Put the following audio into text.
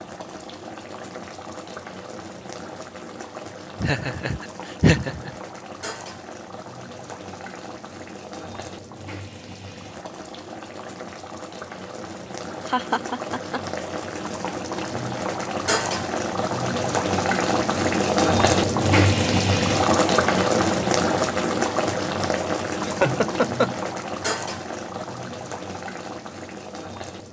(no speech)